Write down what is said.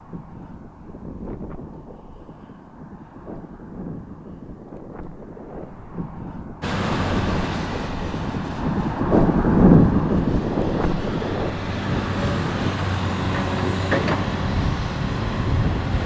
(no speech)